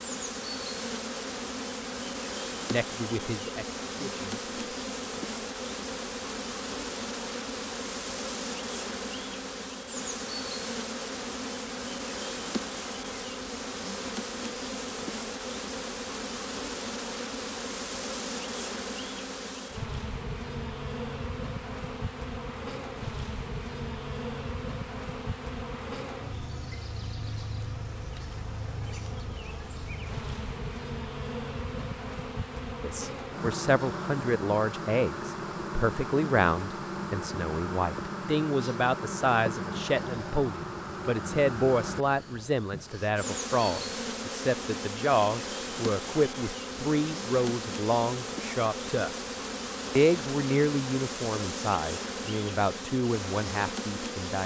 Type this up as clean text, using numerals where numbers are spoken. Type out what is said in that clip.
connected with his expedition. Were several hundred large eggs, perfectly round and snowy white. The thing was about the size of a Shetland pony, but its head bore a slight resemblance to that of a frog, except that the jaws were equipped with 3 rows of long, sharp tusks. The eggs were nearly uniform in size, being about 2 1/2 feet in diameter.